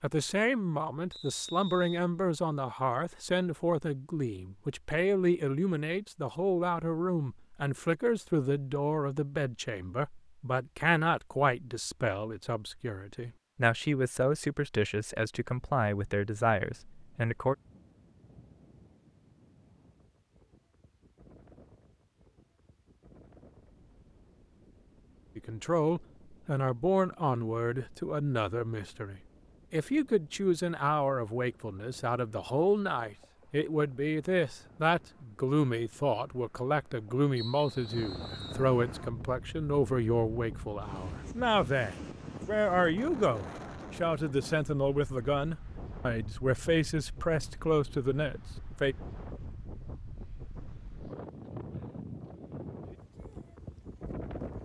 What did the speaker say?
At the same moment the slumbering embers on the hearth send forth a gleam which palely illuminates the whole outer room, and flickers through the door of the bedchamber, but cannot quite dispel its obscurity. Now she was so superstitious as to comply with their desires, and control, and are borne onward to another mystery. If you could choose an hour of wakefulness out of the whole night, it would be this. That gloomy thought will collect a gloomy multitude and throw its complexion over your wakeful hour. "Now then, where are you going?" shouted the sentinel with the gun. Where faces pressed close to the nets.